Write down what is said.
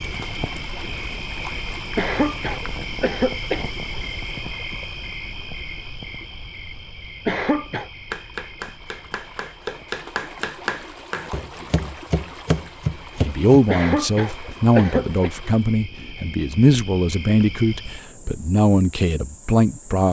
He'd be all by himself, no one but the dog for company, and be as miserable as a bandicoot, but no one cared a blank brass